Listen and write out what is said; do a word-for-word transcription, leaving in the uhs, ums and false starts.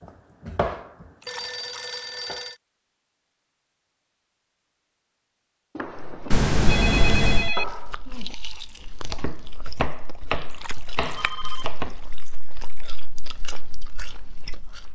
(no speech)